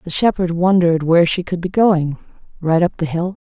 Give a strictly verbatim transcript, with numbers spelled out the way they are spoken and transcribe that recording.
The shepherd wondered where she could be going. Right up the hill?